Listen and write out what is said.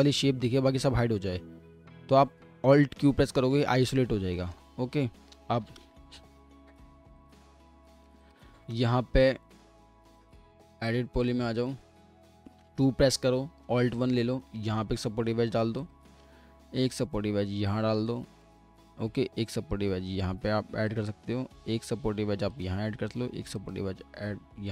वाली शेप दिखे, बाकी सब हाइड हो जाए, तो आप ऑल्ट क्यू प्रेस करोगे, आइसोलेट हो जाएगा। ओके, आप यहाँ पे एडिट पॉली में आ जाओ, 2 प्रेस करो, ऑल्ट 1 ले लो, यहाँ पे एक सपोर्टिव एज डाल दो, एक सपोर्टिव एज यहाँ डाल दो। ओके, एक सपोर्टिव एज यहाँ पे आप ऐड कर सकते हो, एक सपोर्टिव एज आप यहाँ ऐड कर लो, एक सपोर्टिव एज ऐड